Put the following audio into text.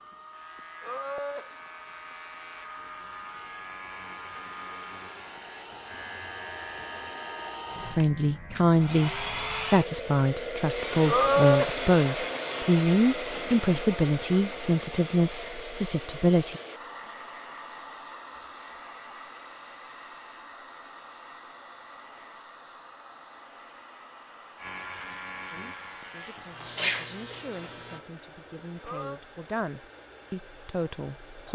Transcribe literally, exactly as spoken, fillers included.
Friendly, kindly, satisfied, trustful, well-disposed. Meaning, impressibility, sensitiveness, susceptibility. Assurance of something to be given, paid, or done. Total.